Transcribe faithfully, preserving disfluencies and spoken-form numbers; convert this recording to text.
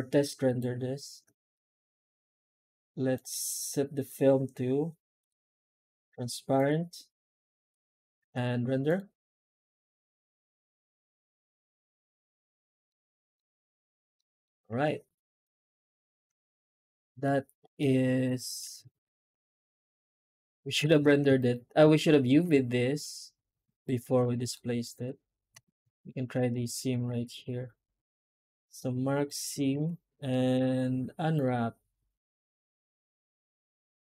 test render this. Let's set the film to transparent and render. All right. That is, we should have rendered it. Uh, we should have U V'd this before we displaced it. We can try the seam right here. So mark seam and unwrap.